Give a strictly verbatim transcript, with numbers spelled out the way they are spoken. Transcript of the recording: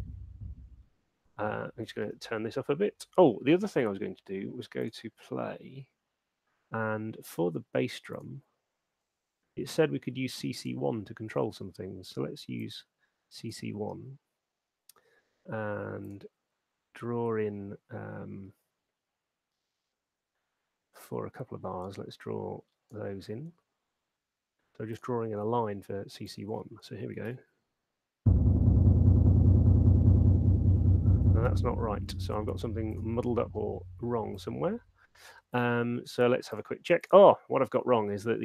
Uh, I'm just going to turn this up a bit. Oh, the other thing I was going to do was go to play, and for the bass drum, it said we could use C C one to control some things. So let's use C C one and draw in um, for a couple of bars. Let's draw those in. So just drawing in a line for C C one. So here we go. No, that's not right. So I've got something muddled up or wrong somewhere. Um, so let's have a quick check. Oh, what I've got wrong is that